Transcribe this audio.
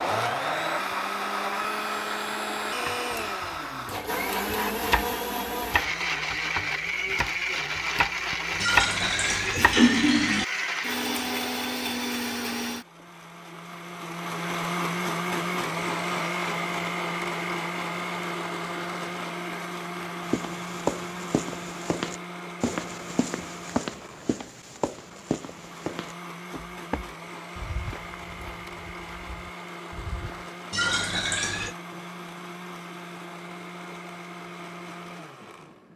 (no speech)